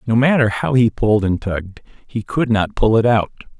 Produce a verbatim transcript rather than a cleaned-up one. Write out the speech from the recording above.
No matter how he pulled and tugged, he could not pull it out.